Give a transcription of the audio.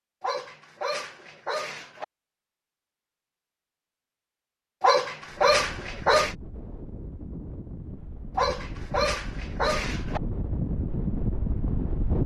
(no speech)